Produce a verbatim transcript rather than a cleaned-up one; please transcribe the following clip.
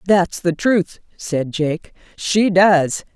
"That's the truth," said Jake. "She does.